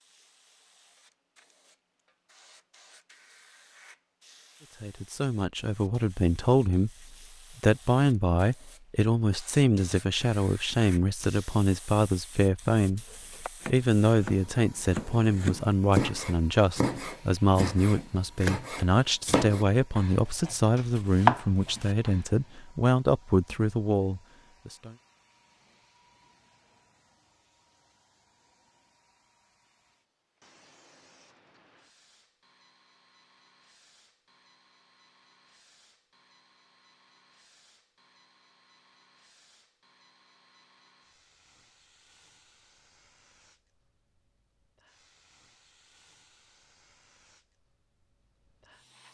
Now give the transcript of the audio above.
Irritated so much over what had been told him, that by and by it almost seemed as if a shadow of shame rested upon his father's fair fame, even though the attaint set upon him was unrighteous and unjust, as Miles knew it must be. An arched stairway upon the opposite side of the room from which they had entered wound upward through the wall. The stone